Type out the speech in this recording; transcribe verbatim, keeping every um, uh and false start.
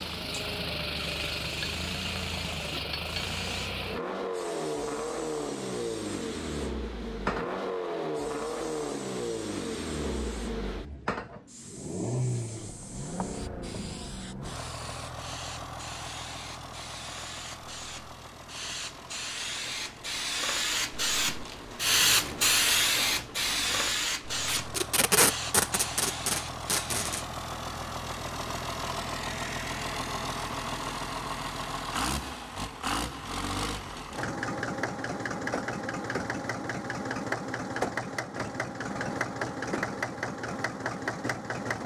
(no speech)